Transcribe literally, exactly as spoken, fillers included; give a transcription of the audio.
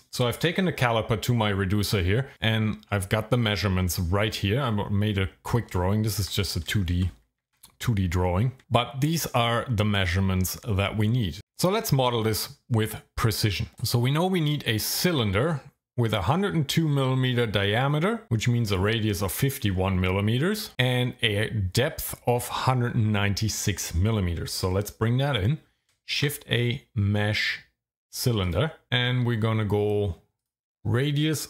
So I've taken the caliper to my reducer here and I've got the measurements right here. I made a quick drawing. This is just a two D, two D drawing, but these are the measurements that we need. So let's model this with precision. So we know we need a cylinder with a one hundred two millimeter diameter, which means a radius of fifty-one millimeters and a depth of one hundred ninety-six millimeters. So let's bring that in. Shift A, mesh cylinder, and we're gonna go radius